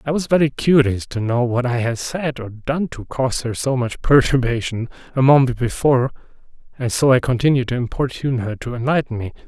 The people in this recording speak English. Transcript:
I was very curious to know what I had said or done to cause her so much perturbation a moment before, and so I continued to importune her to enlighten me.